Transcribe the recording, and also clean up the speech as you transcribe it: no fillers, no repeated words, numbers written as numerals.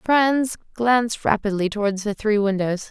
Franz glanced rapidly towards the 3 windows.